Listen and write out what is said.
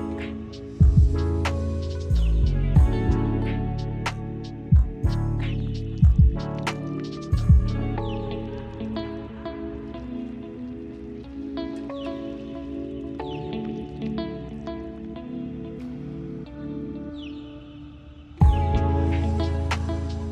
(no speech)